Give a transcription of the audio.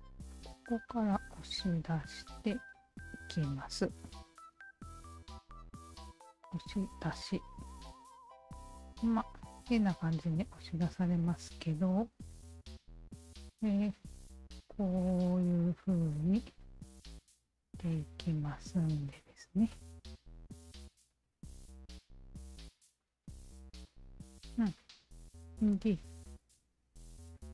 ここから押し出していきます。押し出し。変な感じに押し出されますけど、こういう風にでいきますんでですね。で、